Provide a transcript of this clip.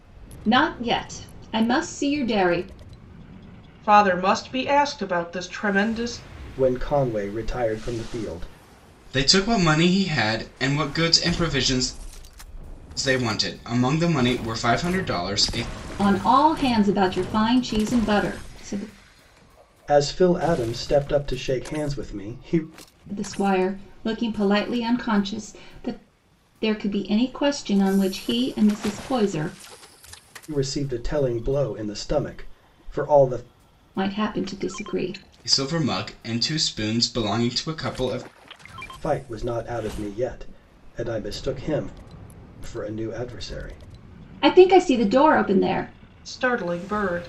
Not yet. I must see your dairy. Father must be asked about this tremendous... When Conway retired from the field. They took what money he had and what goods and provisions they wanted. Among the money were $500. On all hands about your fine cheese and butter. As Phil Adams stepped up to shake hands with me, the squire, looking politely unconscious that there could be any question on which he and Mrs. Poyser received a telling blow in the stomach, for all that might happen to disagree. A silver mug and 2 spoons belonging to a couple of... Fight was not out of me yet, and I mistook him for a new adversary. I think I see the door open there. Startling bird.